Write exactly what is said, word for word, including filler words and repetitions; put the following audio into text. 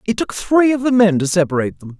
It took three of the men to separate them.